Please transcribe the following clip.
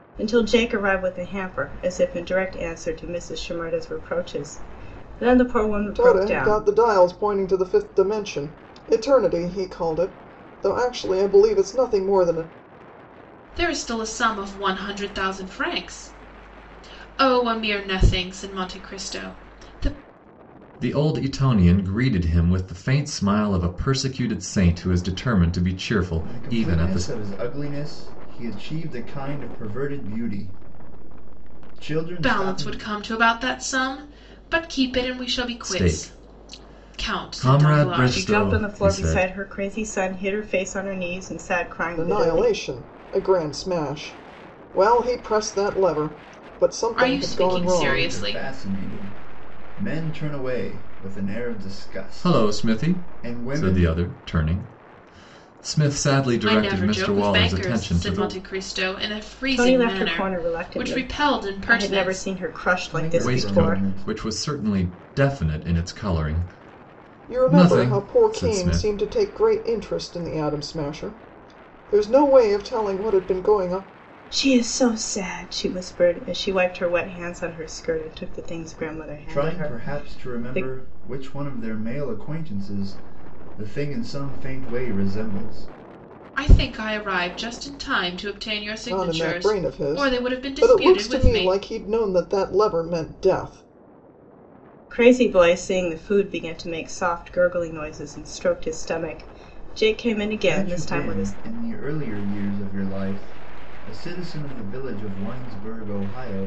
until Jake arrived with a hamper, as if in direct answer to Mrs. Shimerda's reproaches. Then the poor woman broke down. Got the dials pointing to the 5th dimension. Eternity, he called it. Though actually I believe it's nothing more than a... There is still a sum of 100,000 francs. Oh, a mere nothing, said Monte Cristo. The old Etonian greeted him with the faint smile of a persecuted saint who is determined to be cheerful, even at the... of his ugliness, he achieved a kind of perverted beauty. Children's balance would come to about that sum, but keep it and we shall be quits. Count, Comrade Bristow, she jumped on the floor beside her crazy son, hid her face on her knees, and sat crying bitterly. Annihilation. A grand smash. Well, he pressed that lever, but something had gone wrong. Are you speaking seriously? Fascinating. Men turn away with an air of disgust. Hello, Smithy, and women... said the other, turning. Smith sadly directed Mr. Waller's attention to Monte Cristo in a freezing manner, which repelled impertinence. I had never seen her crushed like this before. Which was certainly definite in its coloring. You remember how poor Kane seemed to take great interest in the Atom Smasher. There's no way of telling what had been going on. She is so sad, she whispered, as she wiped her wet hands on her skirt and took the things grandmother handed her. Trying perhaps to remember which one of their male acquaintances the thing in some faint way resembles. I think I arrived just in time to obtain your signatures, not in that brain of his, or they would have been disputed with me. But it looks to me like he'd known that lever meant death. Crazy Boy, seeing the food, began to make soft gurgling noises and stroked his stomach. Jake came in again, this time with his... In the earlier years of your life, a citizen of the village of Winesburg, Ohio,